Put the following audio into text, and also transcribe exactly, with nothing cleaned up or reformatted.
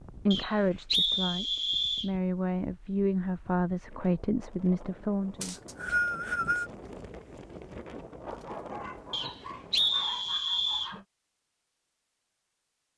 encouraged the slight, merry way of viewing her father's acquaintance with Mister Thornton.